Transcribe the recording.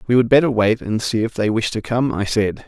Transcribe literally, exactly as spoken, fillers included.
We would better wait and see if they wish to come, I said.